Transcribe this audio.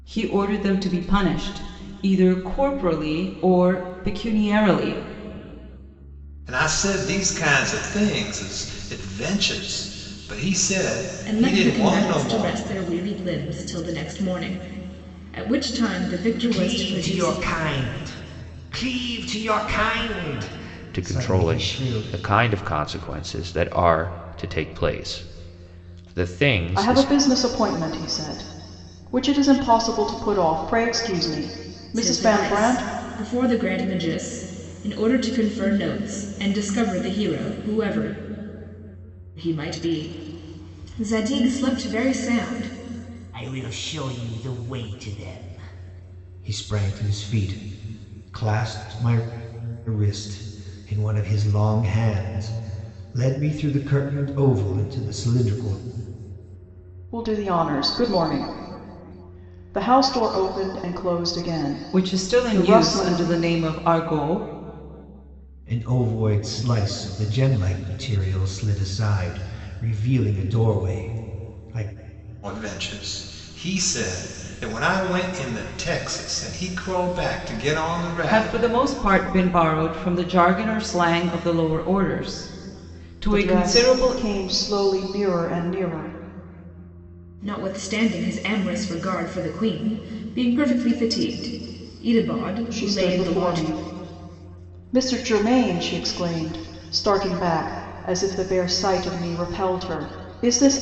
He ordered them to be punished, either corporally or pecuniarily. And I said these kinds of things as adventures, but he said and he didn't want no more. To rest their wearied limbs till the next morning, at which time the victor was to produce to your kind. Cleave to your kind. To controlling the kind of consequences that are to take place. The things... I have a business appointment, he said, which it is impossible to put off. Pray excuse me. Mrs. Van Brandt? Before the Grand Magus, in order to confer notes and discover the hero, whoever he might be. Zadig slept very sound. I will show you the way to them. He sprang to his feet, clasped my wrist in one of his long hands, led me through the curtained oval into the cylindrical. We'll do the honors. Good morning. The house door opened and closed again. Which is still in use under the name of Argot. An ovoid slice of the gem-like material slid aside, revealing a doorway. Like adventures. He said that when I went into Texas and he crawled back to get on the raft, have for the most part been borrowed from the jargon or slang of the lower orders. To a considerable came slowly nearer and nearer. Notwithstanding his amorous regard for the Queen, being perfectly fatigued, Itobad, she lay in the water. Mr. Germain, she exclaimed, starting back, as if the bare sight of me repelled her. Is this